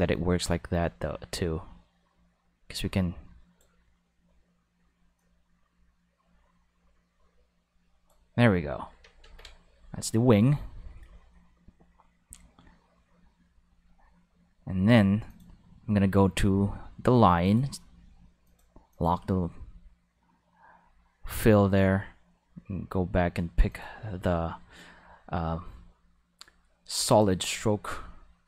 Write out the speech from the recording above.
that it works like that though too, because we can there we go. That's the wing. And then I'm gonna go to the line, lock the fill there, and go back and pick the solid stroke